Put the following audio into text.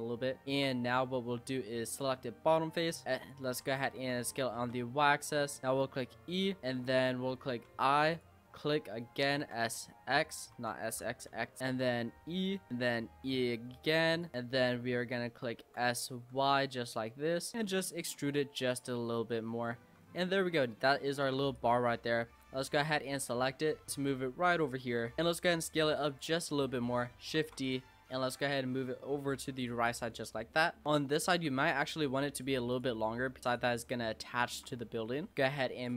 a little bit. And now what we'll do is select the bottom face. Let's go ahead and scale on the y-axis. Now we'll click E, and then we'll click I. Click again, SX, not SXX, and then E, and then E again, and then we are gonna click SY just like this, and just extrude it just a little bit more. And there we go. That is our little bar right there. Let's go ahead and select it. Let's move it right over here, and let's go ahead and scale it up just a little bit more. Shift D. And let's go ahead and move it over to the right side just like that. On this side, you might actually want it to be a little bit longer because that is going to attach to the building. Go ahead and